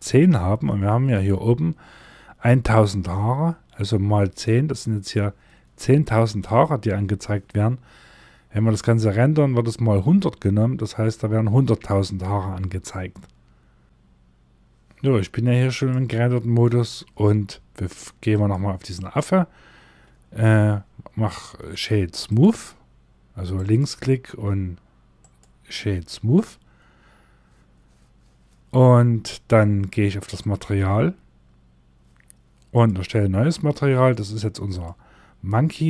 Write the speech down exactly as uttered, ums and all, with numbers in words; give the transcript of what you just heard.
zehn haben und wir haben ja hier oben tausend Haare, also mal zehn, das sind jetzt hier zehntausend Haare, die angezeigt werden. Wenn wir das Ganze rendern, wird es mal hundert genommen, das heißt, da werden hunderttausend Haare angezeigt. So, ich bin ja hier schon im gerenderten Modus und wir gehen wir nochmal auf diesen Affe. Äh, mach Shade Smooth, also Linksklick und Shade Smooth. Und dann gehe ich auf das Material und erstelle neues Material. Das ist jetzt unser Monkey.